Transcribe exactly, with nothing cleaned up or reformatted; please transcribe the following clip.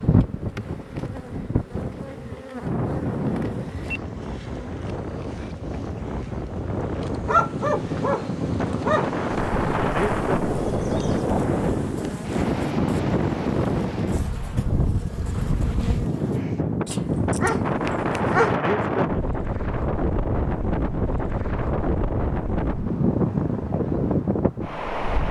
(no speech)